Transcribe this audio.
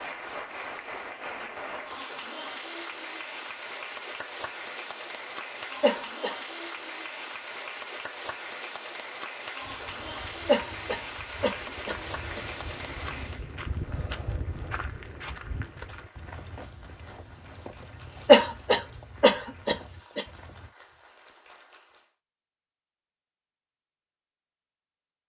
(no speech)